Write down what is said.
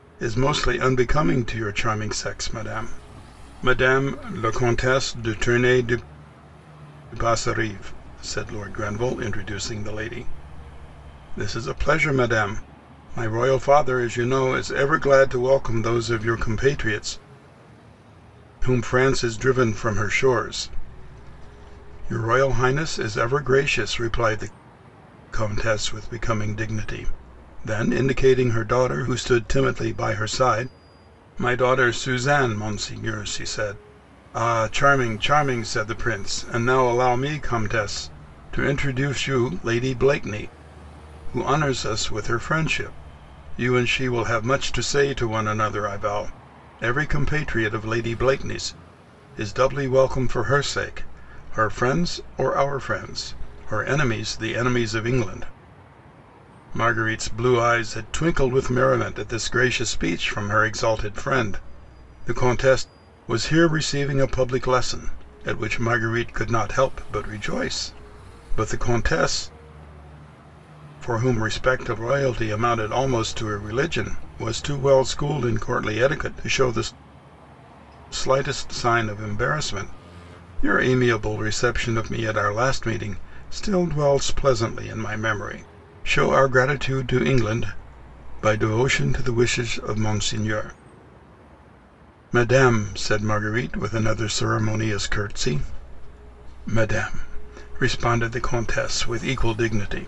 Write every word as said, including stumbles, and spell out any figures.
is mostly unbecoming to your charming sex, madame. Madame la Comtesse de Tournay de Basserive, said Lord Grenville, introducing the lady. This is a pleasure, madame. My royal father, as you know, is ever glad to welcome those of your compatriots whom France has driven from her shores. Your Royal Highness is ever gracious, replied the Comtesse with becoming dignity. Then, indicating her daughter, who stood timidly by her side, "My daughter Suzanne, monseigneur," she said. "Ah, charming, charming," said the prince. "And now allow me, Comtesse, to introduce you Lady Blakeney, who honors us with her friendship. You and she will have much to say to one another, I vow. Every compatriot of Lady Blakeney's is doubly welcome for her sake, her friends or our friends, her enemies the enemies of England." Marguerite's blue eyes had twinkled with merriment at this gracious speech from her exalted friend. The Comtesse was here receiving a public lesson, at which Marguerite could not help but rejoice. But the Comtesse, for whom respect of royalty amounted almost to a religion, was too well schooled in courtly etiquette to show the slightest sign of embarrassment. "Your amiable reception of me at our last meeting still dwells pleasantly in my memory. Show our gratitude to England by devotion to the wishes of Monseigneur." "Madame," said Marguerite, with another ceremonious curtsy. "Madame," responded the Comtesse with equal dignity.